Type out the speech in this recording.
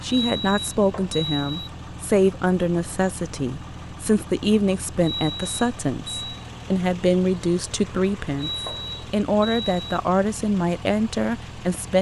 She had not spoken to him, save under necessity, since the evening spent at the Suttons, and had been reduced to 3 pence, in order that the artisan might enter and spend